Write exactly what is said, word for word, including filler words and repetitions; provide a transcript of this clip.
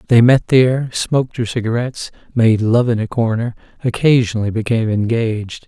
They met there, smoked their cigarettes, made love in a corner, occasionally became engaged.